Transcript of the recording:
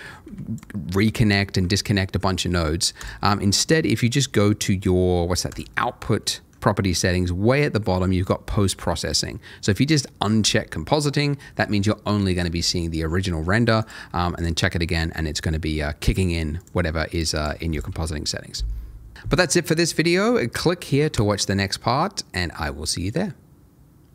reconnect and disconnect a bunch of nodes. Instead, if you just go to your, the output property settings, way at the bottom, you've got post-processing. So if you just uncheck compositing, that means you're only going to be seeing the original render, and then check it again, and it's going to be kicking in whatever is in your compositing settings. But that's it for this video. Click here to watch the next part, and I will see you there.